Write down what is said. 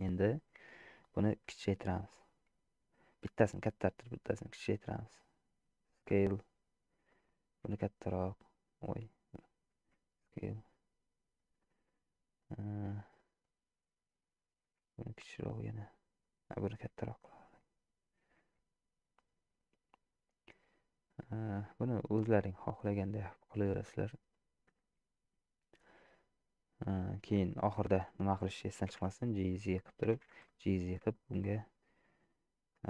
Endi buni kichaytiramiz. Bittasini kattaroq, bittasini kichaytiramiz. Scale. Buni kattaroq. Scale. Buni kichikroq yana. Buni kattaroq. Buni o'zlaring xohlagandek qilaverasizlar. Keyin oxirida nima qilish esdan chiqmasin, GZ qilib turib, GZ qilib bunga